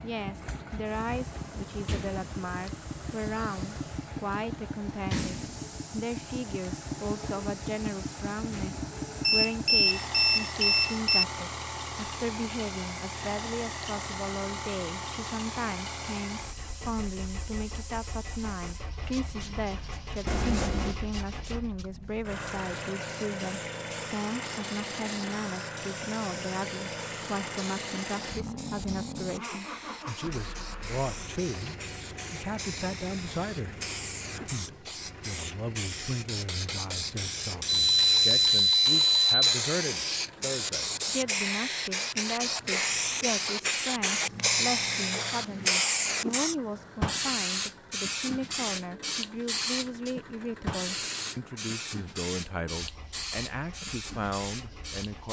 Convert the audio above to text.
Yes, the rice, which is a black mark, were round, quite contented. Their figures, also of a generous roundness, were encased in feasting cassocks. After behaving as badly as possible all day, she sometimes came fondling to make it up at night. Phrixie's death shed sympathy between Las Dominguez's braver side to his children, whom, as not having managed to know of the ugly, was so much in practice as in aspiration. And she was brought too. The captain sat down beside her, and with a lovely twinkle in his eye said softly, "Decks and sloops have deserted Thursday." He had been active in the Hellespont, yet his strength left him suddenly, and when he was confined to the chimney corner he grew grievously irritable. Introduced his dull entitled, "An axe is found and a